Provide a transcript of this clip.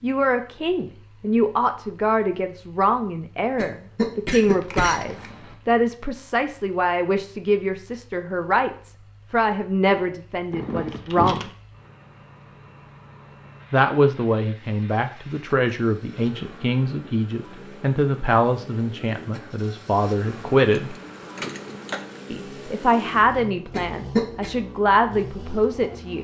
"You are a king, and you ought to guard against wrong and error," the king replies. "That is precisely why I wish to give your sister her rights, for I have never defended what is wrong." That was the way he came back to the treasure of the ancient kings of Egypt and to the palace of enchantment that his father had quitted. "If I had any plan, I should gladly propose it to you,"